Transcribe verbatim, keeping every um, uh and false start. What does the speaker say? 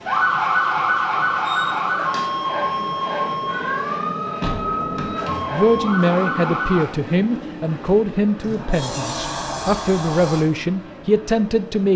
Virgin Mary had appeared to him and called him to repentance. After the revolution, he attempted to make